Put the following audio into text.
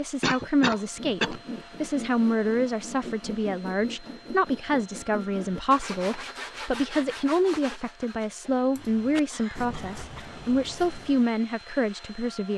This is how criminals escape. This is how murderers are suffered to be at large, not because discovery is impossible, but because it can only be effected by a slow and wearisome process in which so few men have courage to persevere.